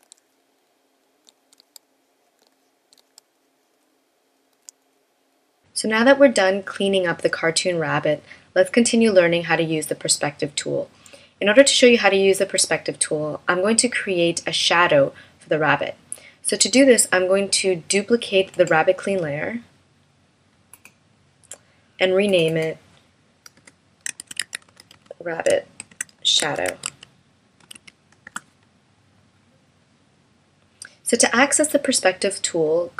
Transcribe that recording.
So now that we're done cleaning up the cartoon rabbit, let's continue learning how to use the perspective tool. In order to show you how to use the perspective tool, I'm going to create a shadow for the rabbit. So to do this, I'm going to duplicate the rabbit clean layer and rename it Rabbit Shadow. So to access the perspective tool,